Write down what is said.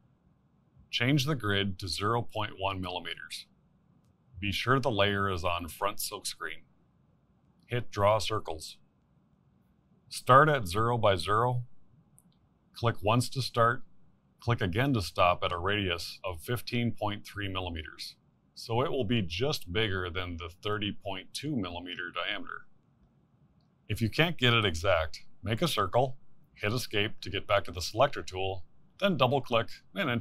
Change the grid to 0.1 millimeters. Be sure the layer is on front silkscreen. Hit Draw Circles. Start at 0 by 0. Click once to start. Click again to stop at a radius of 15.3 millimeters. So it will be just bigger than the 30.2 millimeter diameter. If you can't get it exact, make a circle, hit Escape to get back to the selector tool, then double-click and enter